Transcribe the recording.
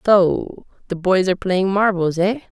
So, the boys are playing marbles, eh?